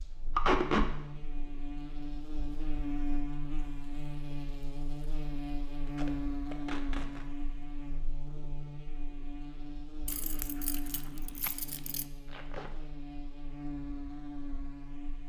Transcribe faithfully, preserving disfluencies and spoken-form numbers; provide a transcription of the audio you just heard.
(no speech)